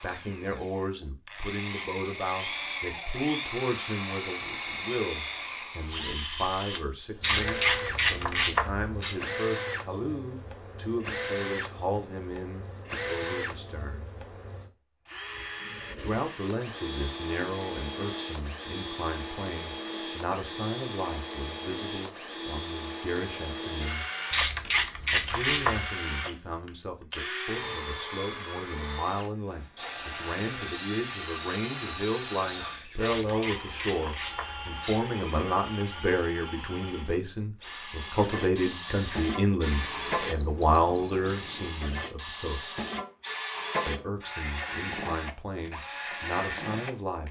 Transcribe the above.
Backing their oars and putting the boat about, they pulled towards him with a will, and in 5 or 6 minutes from the time of his first halloo, 2 of the sailors hauled him in over the stern. Throughout the length of this narrow and irksome inclined plane, not a sign of life was visible on this garish afternoon. At 3 in the afternoon he found himself at the foot of a slope more than a mile in length, which ran to the ridge of a range of hills lying parallel with the shore, and forming a monotonous barrier between the basin of cultivated country inland and the wilder scenery of the coast. An irksome inclined plane, not a sign of life